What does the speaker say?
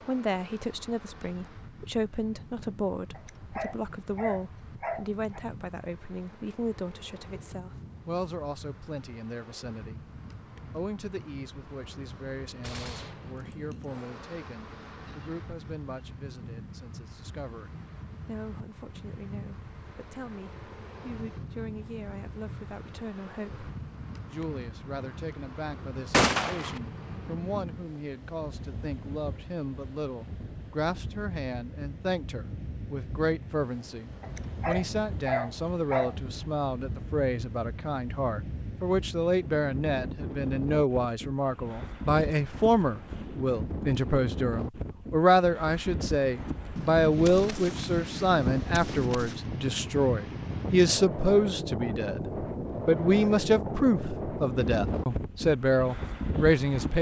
When there he touched another spring, which opened, not a board, but a block of the wall, and he went out by that opening, leaving the door to shut of itself. Wells are also plenty in their vicinity. Owing to the ease with which these various animals were here formerly taken, the group has been much visited since its discovery. No, unfortunately no. But tell me, who during a year I have loved without return or hope. Julius, rather taken aback by this invitation from one whom he had cause to think loved him but little, grasped her hand and thanked her with great fervency. When he sat down, some of the relatives smiled at the phrase about a kind heart, for which the late baronet had been in no wise remarkable. "By a former will," interposed Durham, "or rather, I should say, by a will which Sir Simon afterwards destroyed. He is supposed to be dead, but we must have proof of the death," said Beryl, raising his pale